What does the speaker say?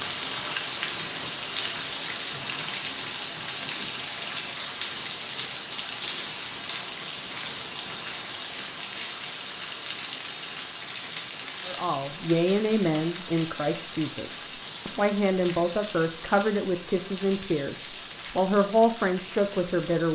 All, yea and amen, in Christ Jesus. White hand and both at first covered it with kisses and tears, while her whole frame shook with her bitter